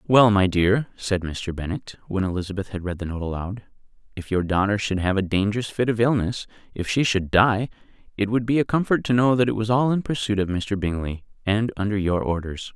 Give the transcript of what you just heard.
"Well, my dear," said Mr. Bennet, when Elizabeth had read the note aloud, "if your daughter should have a dangerous fit of illness, if she should die, it would be a comfort to know that it was all in pursuit of Mr. Bingley, and under your orders."